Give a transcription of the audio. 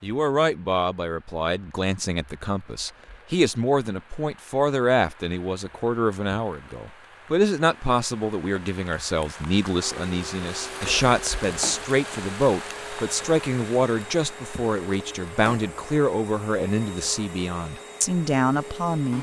"You are right, Bob," I replied, glancing at the compass. "He is more than a point farther aft than he was a quarter of an hour ago." But is it not possible that we are giving ourselves needless uneasiness? The shot sped straight for the boat, but striking the water just before it reached her, bounded clear over her and into the sea beyond. Pressing down upon me,